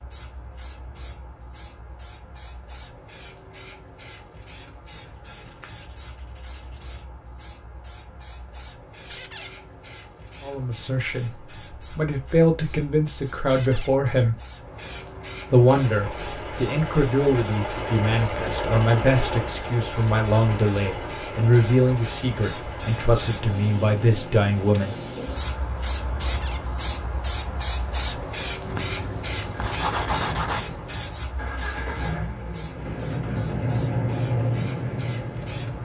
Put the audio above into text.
Solemn assertion, but he failed to convince the crowd before him. The wonder, the incredulity to be manifest are my best excuse for my long delay in revealing the secret entrusted to me by this dying woman.